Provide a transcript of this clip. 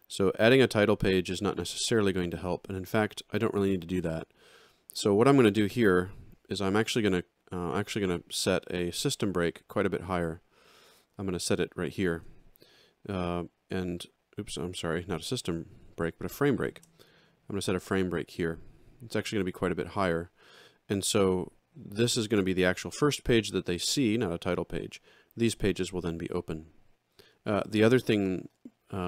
So adding a title page is not necessarily going to help. And in fact, I don't really need to do that. So what I'm going to do here is I'm actually going to set a system break quite a bit higher. I'm going to set it right here. And oops, I'm sorry, not a system break, but a frame break. I'm going to set a frame break here. It's actually going to be quite a bit higher. And so this is going to be the actual first page that they see, not a title page. These pages will then be open. The other thing